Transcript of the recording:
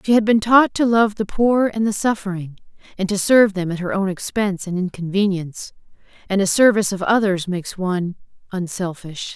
She had been taught to love the poor and the suffering, and to serve them at her own expense and inconvenience, and a service of others makes one unselfish.